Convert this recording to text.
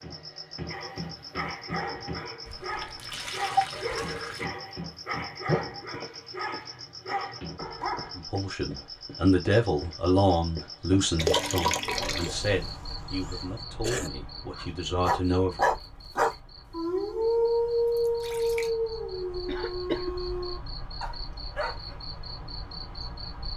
Compulsion. And the devil, alarmed, loosened his tongue, and said, "You have not told me what you desire to know of her."